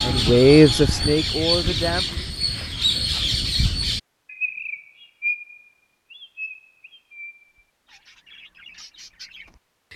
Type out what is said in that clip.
and waves of snake o'er the damp.